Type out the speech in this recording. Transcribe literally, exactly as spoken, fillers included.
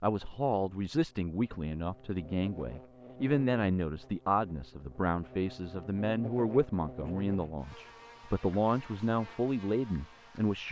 I was hauled, resisting weakly enough, to the gangway. Even then I noticed the oddness of the brown faces of the men who were with Montgomery in the launch. But the launch was now fully laden and was